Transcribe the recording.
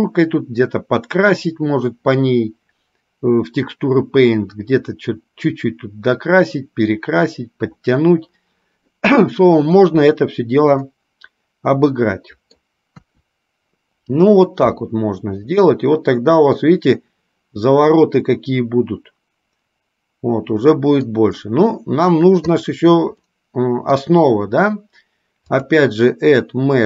тут где-то подкрасить может по ней в текстуры Paint, где-то чуть-чуть тут докрасить, перекрасить, подтянуть. Словом, можно это все дело обыграть. Ну, вот так вот можно сделать. И вот тогда у вас, видите, завороты какие будут. Вот, уже будет больше. Ну, нам нужно еще основа, да? Опять же, Add Mesh.